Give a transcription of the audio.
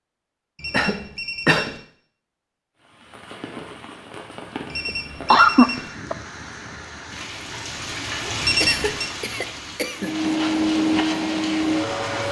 (no speech)